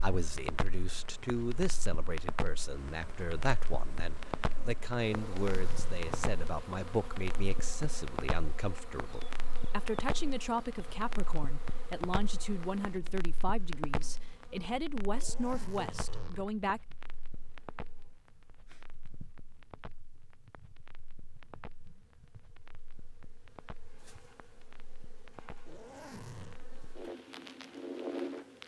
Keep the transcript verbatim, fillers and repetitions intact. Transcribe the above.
I was introduced to this celebrated person after that one, and the kind words they said about my book made me excessively uncomfortable. After touching the Tropic of Capricorn at longitude one hundred thirty-five degrees, it headed west-northwest, going back